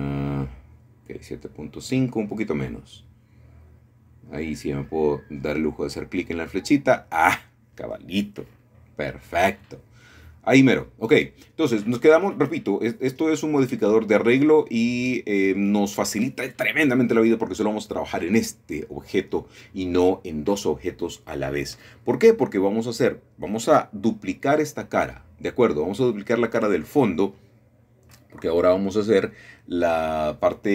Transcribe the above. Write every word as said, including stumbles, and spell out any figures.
Uh, ok, siete punto cinco, un poquito menos. Ahí sí me puedo dar el lujo de hacer clic en la flechita. ¡Ah! Cabalito. Perfecto. Ahí mero. Ok, entonces nos quedamos, repito, esto es un modificador de arreglo y eh, nos facilita tremendamente la vida porque solo vamos a trabajar en este objeto y no en dos objetos a la vez. ¿Por qué? Porque vamos a hacer, vamos a duplicar esta cara, ¿de acuerdo? Vamos a duplicar la cara del fondo porque ahora vamos a hacer la parte